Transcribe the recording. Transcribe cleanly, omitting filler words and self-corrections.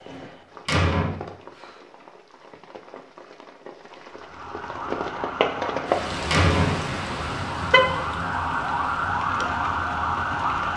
(no speech)